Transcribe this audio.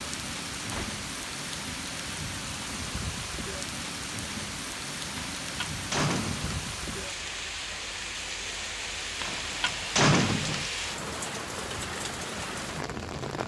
(no speech)